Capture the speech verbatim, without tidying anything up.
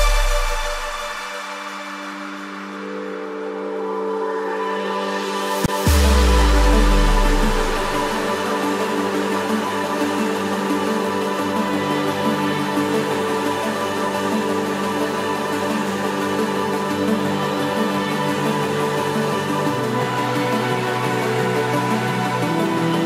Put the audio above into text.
(no speech)